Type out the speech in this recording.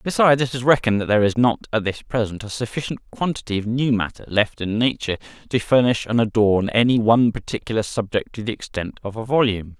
Besides, it is reckoned that there is not at this present a sufficient quantity of new matter left in nature to furnish and adorn any one particular subject to the extent of a volume.